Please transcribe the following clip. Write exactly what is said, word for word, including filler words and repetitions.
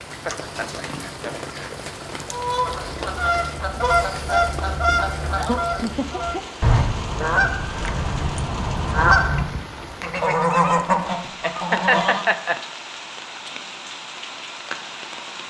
(no speech)